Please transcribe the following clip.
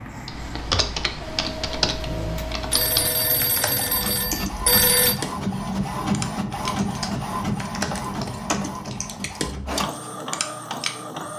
(no speech)